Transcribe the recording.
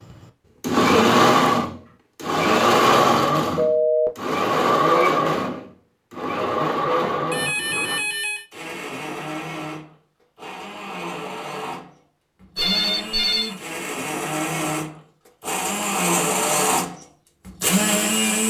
(no speech)